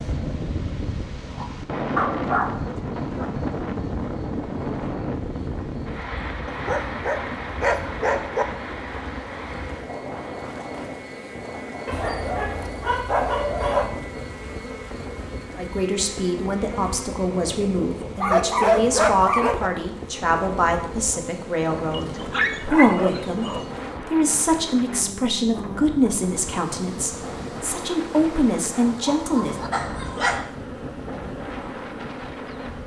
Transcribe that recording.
Greater speed when the obstacle was removed, in which Phileas Fogg and party traveled by the Pacific Railroad. Oh, Wickham, there is such an expression of goodness in his countenance, such an openness and gentleness.